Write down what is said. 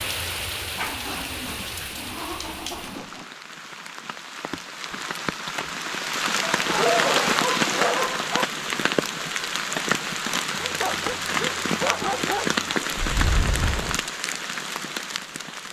(no speech)